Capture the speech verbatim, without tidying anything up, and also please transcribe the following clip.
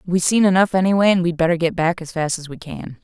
We've seen enough anyway, and we'd better get back as fast as we can.